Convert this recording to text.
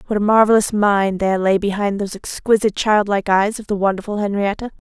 What a marvelous mind there lay behind those exquisite childlike eyes of the wonderful Henrietta!